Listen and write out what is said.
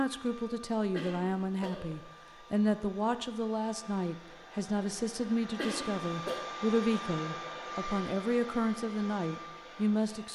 not scruple to tell you that I am unhappy, and that the watch of the last night has not assisted me to discover, Ludovico, upon every occurrence of the night, you must